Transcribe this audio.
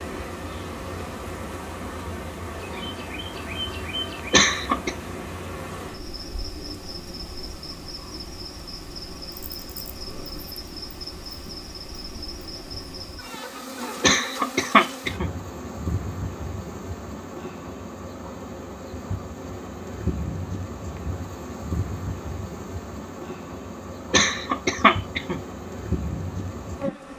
(no speech)